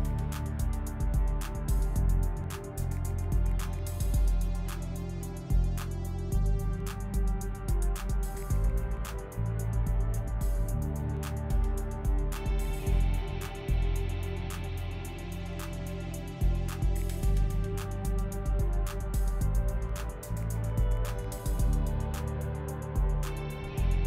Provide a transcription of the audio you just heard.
(no speech)